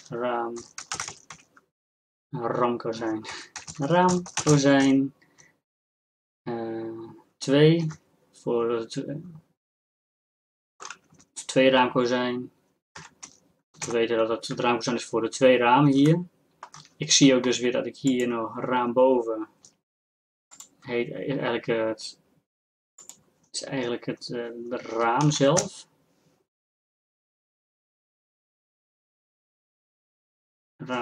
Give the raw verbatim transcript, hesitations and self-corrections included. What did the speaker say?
raam, raamkozijn, raamkozijn, uh, twee voor het twee raamkozijn. We weten dat het, het raamkozijn is voor de twee ramen hier. Ik zie ook dus weer dat ik hier nog raam boven heet is eigenlijk het, is eigenlijk het uh, de raam zelf.